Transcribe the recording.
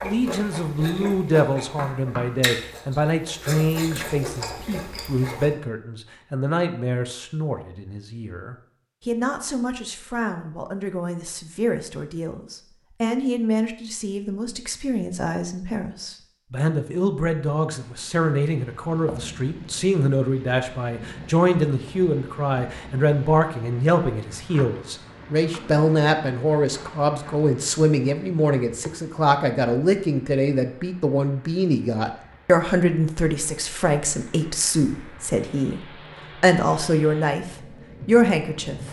Legions of blue devils harmed him by day, and by night strange faces peeped through his bed curtains, and the nightmare snorted in his ear. He had not so much as frowned while undergoing the severest ordeals, and he had managed to deceive the most experienced eyes in Paris. A band of ill-bred dogs that was serenading at a corner of the street, seeing the notary dash by, joined in the hue and cry, and ran barking and yelping at his heels. Raish Belknap and Horace Cobbs go in swimming every morning at 6 o'clock. I got a licking today that beat the one Beanie got. Your 136 francs and 8 sous, said he. And also your knife, your handkerchief,